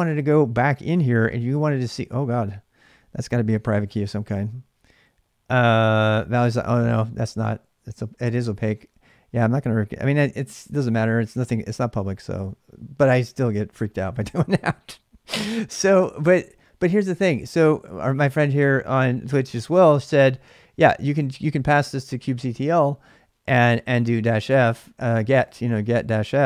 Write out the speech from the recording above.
wanted to go back in here and you wanted to see, oh God, that's got to be a private key of some kind. Values, oh no, that's not, it is opaque. Yeah, I'm not going to, I mean, it doesn't matter. It's nothing, it's not public. So, but I still get freaked out by doing that. So, but here's the thing. So my friend here on Twitch as well said, yeah, you can pass this to kubectl and do -f, get, get -f.